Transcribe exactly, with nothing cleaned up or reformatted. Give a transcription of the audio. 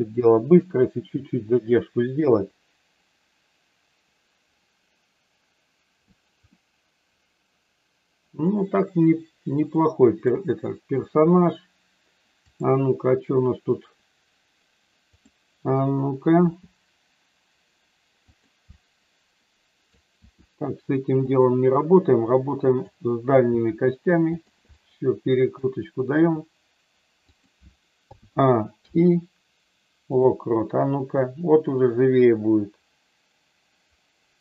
Дело быстро, если чуть-чуть задержку сделать. Ну, так не, неплохой пер, это, персонаж. А ну-ка, а что у нас тут? А ну-ка. Так, с этим делом не работаем. Работаем с дальними костями. Все, перекруточку даем. А, и локрот. А ну-ка, вот уже живее будет.